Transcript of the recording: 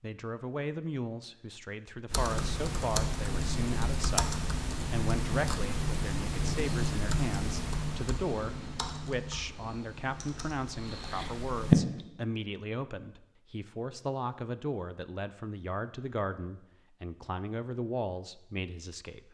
They drove away the mules, who strayed through the forest so far that they were soon out of sight, and went directly, with their naked sabers in their hands, to the door, which, on their captain pronouncing the proper words, immediately opened. He forced the lock of a door that led from the yard to the garden, and climbing over the walls, made his escape.